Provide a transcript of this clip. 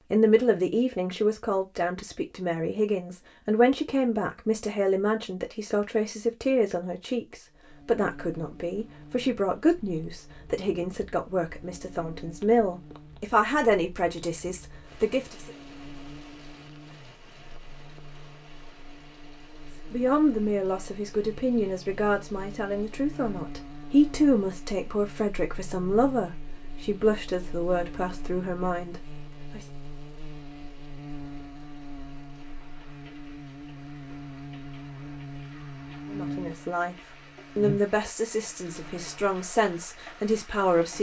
In the middle of the evening she was called down to speak to Mary Higgins, and when she came back Mr. Hale imagined that he saw traces of tears on her cheeks. But that could not be, for she brought good news, that Higgins had got work at Mr. Thornton's mill. If I had any prejudices, the gift of... beyond the mere loss of his good opinion as regards my telling the truth or not, he too must take poor Frederick for some lover. She blushed as the word passed through her mind. Monotonous life, and the best assistance of his strong sense and his power of